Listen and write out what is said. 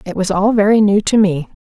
It was all very new to me.